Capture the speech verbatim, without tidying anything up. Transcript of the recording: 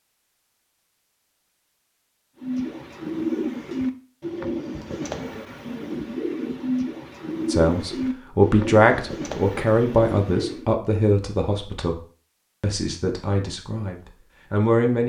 Or be dragged or carried by others up the hill to the hospital, places that I described, and were in many